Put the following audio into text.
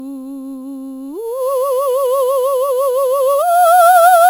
(no speech)